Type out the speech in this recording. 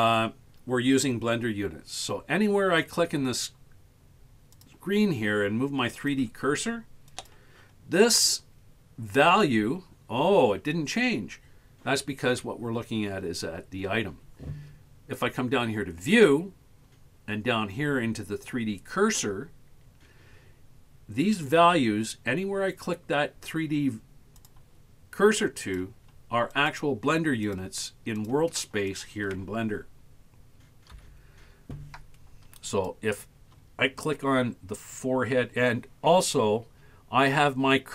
we're using Blender units. So anywhere I click in this screen here and move my 3D cursor, this value, oh, it didn't change. That's because what we're looking at is at the item. If I come down here to view and down here into the 3D cursor, these values, anywhere I click that 3D cursor to, are actual Blender units in world space here in Blender. So if I click on the forehead, and also I have my